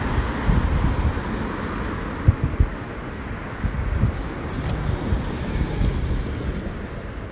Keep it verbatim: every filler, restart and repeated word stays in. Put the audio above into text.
(no speech)